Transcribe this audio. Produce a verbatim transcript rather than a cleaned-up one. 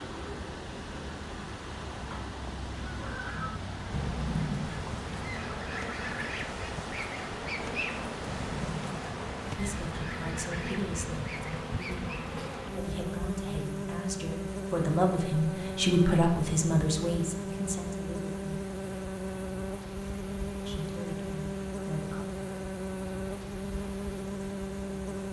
He's making hard so hideously. When he had gone to him and asked her, for the love of him, she would put up with his mother's ways and consent to live with him. She told him,